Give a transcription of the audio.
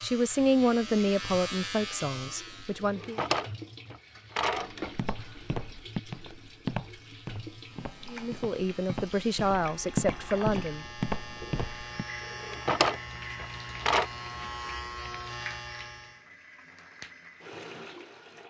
She was singing one of the Neapolitan folk songs, which one he knew little even of the British Isles except for London.